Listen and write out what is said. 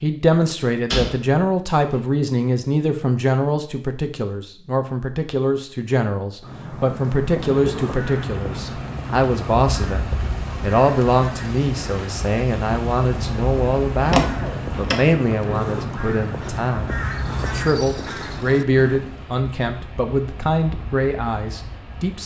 He demonstrated that the general type of reasoning is neither from generals to particulars, nor from particulars to generals, but from particulars to particulars. I was boss of them. It all belonged to me, so to say, and I wanted to know all about it. But mainly I wanted to put in the time. Shriveled, gray-bearded, unkempt, but with kind gray eyes, deep